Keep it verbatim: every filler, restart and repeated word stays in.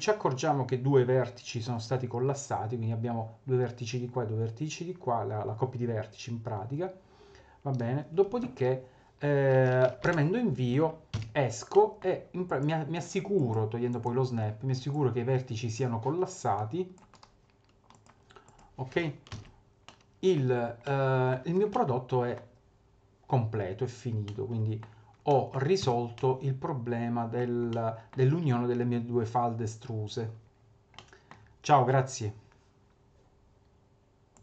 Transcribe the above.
ci accorgiamo che due vertici sono stati collassati, quindi abbiamo due vertici di qua e due vertici di qua, la, la coppia di vertici in pratica, va bene? Dopodiché eh, premendo invio esco e in, mi, mi assicuro, togliendo poi lo snap, mi assicuro che i vertici siano collassati, ok? Il, eh, il mio prodotto è completo, è finito, quindi ho risolto il problema del, dell'unione delle mie due falde estruse. Ciao, grazie.